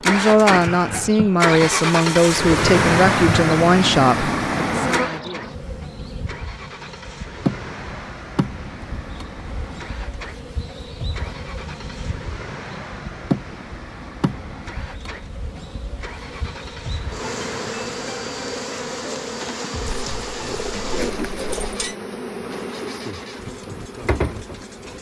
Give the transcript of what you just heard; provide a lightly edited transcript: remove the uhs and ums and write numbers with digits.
Enjolras, not seeing Marius among those who had taken refuge in the wine shop.